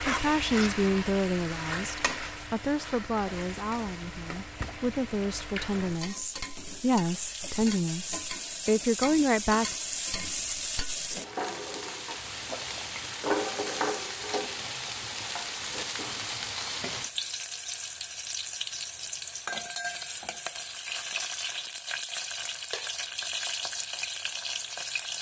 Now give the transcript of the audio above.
His passions being thoroughly aroused, a thirst for blood was allied with him, with a thirst for tenderness. Yes, tenderness. If you're going right back...